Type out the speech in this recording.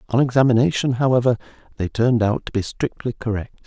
On examination, however, they turned out to be strictly correct.